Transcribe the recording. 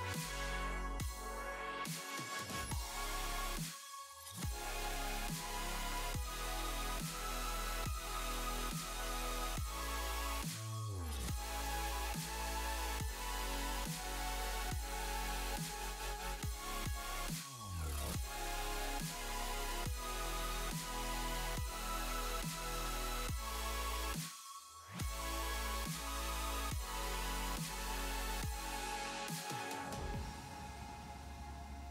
(no speech)